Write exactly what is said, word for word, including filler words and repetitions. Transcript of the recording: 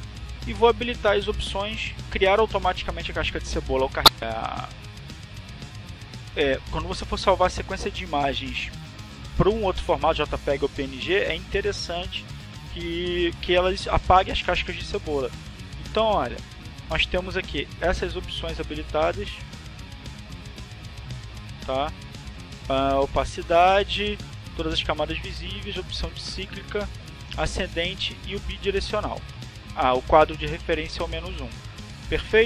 e vou habilitar as opções criar automaticamente a casca de cebola ao carregar. É, quando você for salvar a sequência de imagens para um outro formato, JPEG ou P N G, é interessante que, que elas apaguem as cascas de cebola. Então, olha, nós temos aqui essas opções habilitadas, tá? A opacidade, todas as camadas visíveis, opção de cíclica, ascendente e o bidirecional. Ah, o quadro de referência é o menos um. Perfeito?